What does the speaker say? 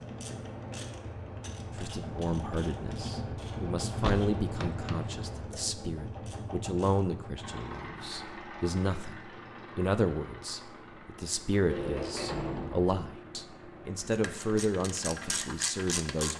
Twisted warm-heartedness. We must finally become conscious that the spirit, which alone the Christian knows, is nothing. In other words, that the spirit is a lie. Instead of further unselfishly serving those